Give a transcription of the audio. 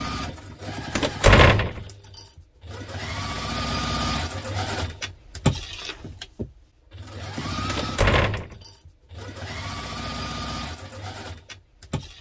(no speech)